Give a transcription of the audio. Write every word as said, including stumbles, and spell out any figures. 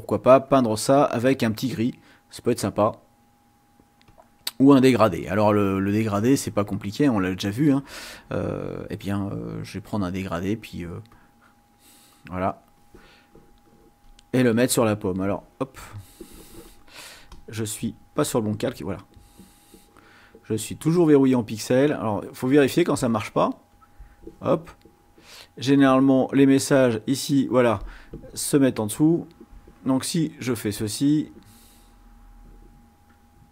Pourquoi pas peindre ça avec un petit gris, ça peut être sympa. Ou un dégradé. Alors le, le dégradé, c'est pas compliqué, on l'a déjà vu. Hein. Euh, eh bien, euh, je vais prendre un dégradé, puis euh, voilà. Et le mettre sur la paume. Alors, hop. Je suis pas sur le bon calque, voilà. Je suis toujours verrouillé en pixels. Alors, il faut vérifier quand ça marche pas. Hop. Généralement, les messages ici, voilà, se mettent en dessous. Donc, si je fais ceci,